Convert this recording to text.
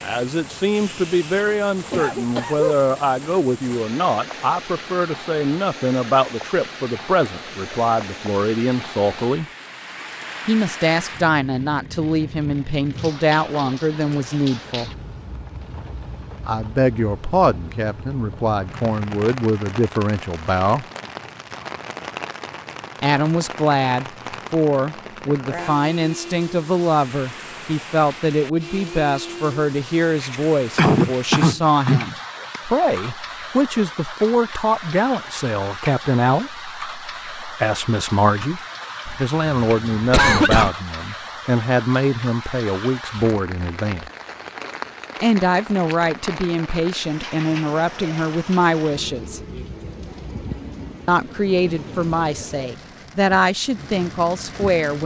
As it seems to be very uncertain whether I go with you or not, I prefer to say nothing about the trip for the present, replied the Floridian sulkily. He must ask Dinah not to leave him in painful doubt longer than was needful. I beg your pardon, Captain, replied Cornwood with a deferential bow. Adam was glad, for, with the fine instinct of a lover, he felt that it would be best for her to hear his voice before she saw him. Pray, which is the fore-top-gallant sail, Captain Allen? Asked Miss Margie. His landlord knew nothing about him, and had made him pay a week's board in advance. And I've no right to be impatient in interrupting her with my wishes. Not created for my sake, that I should think all square